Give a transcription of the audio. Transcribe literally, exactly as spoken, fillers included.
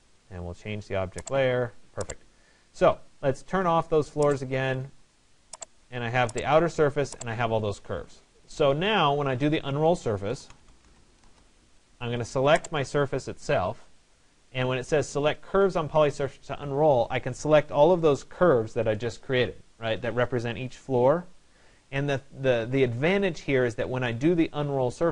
And we'll change the object layer. Perfect. So let's turn off those floors again. And I have the outer surface, and I have all those curves. So now when I do the unroll surface, I'm going to select my surface itself. And when it says select curves on polysurface to unroll, I can select all of those curves that I just created, right, that represent each floor. And the, the, the advantage here is that when I do the unroll surface,